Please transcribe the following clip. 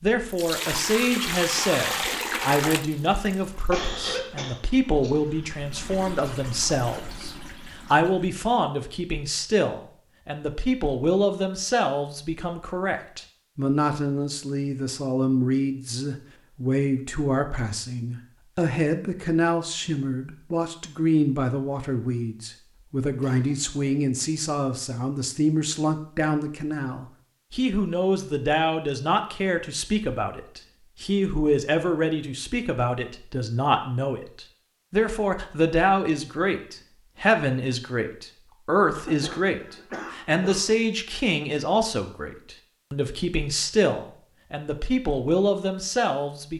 Therefore, a sage has said, I will do nothing of purpose, and the people will be transformed of themselves. I will be fond of keeping still, and the people will of themselves become correct. Monotonously the solemn reeds waved to our passing. Ahead the canal shimmered, blotched green by the water weeds. With a grinding swing and seesaw of sound, the steamer slunk down the canal. He who knows the Tao does not care to speak about it. He who is ever ready to speak about it does not know it. Therefore, the Tao is great, heaven is great, earth is great, and the sage king is also great, and of keeping still, and the people will of themselves be